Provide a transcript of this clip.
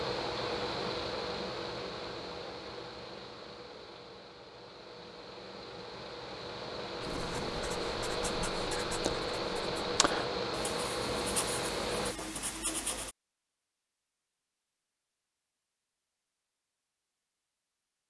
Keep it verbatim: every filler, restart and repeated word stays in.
(no speech)